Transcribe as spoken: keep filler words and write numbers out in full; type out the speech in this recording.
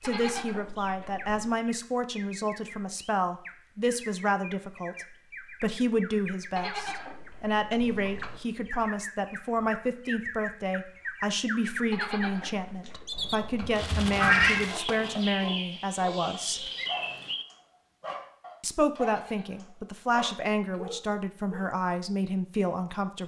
To this he replied that as my misfortune resulted from a spell, this was rather difficult, but he would do his best, and at any rate he could promise that before my fifteenth birthday I should be freed from the enchantment, if I could get a man who would swear to marry me as I was. He spoke without thinking, but the flash of anger which darted from her eyes made him feel uncomfortable.